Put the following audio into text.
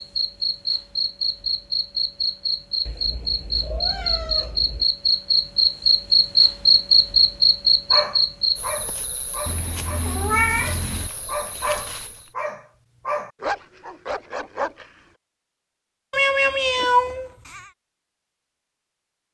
(no speech)